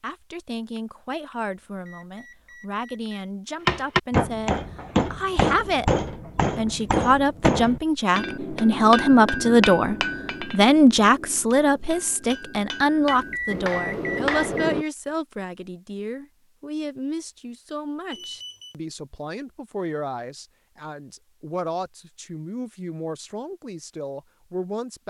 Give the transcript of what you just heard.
After thinking quite hard for a moment, Raggedy Ann jumped up and said, "I have it!" And she caught up the jumping Jack and held him up to the door. Then Jack slid up his stick and unlocked the door. "Tell us about yourself, Raggedy dear. We have missed you so much." "Be so pliant before your eyes, and what ought to move you more strongly still were once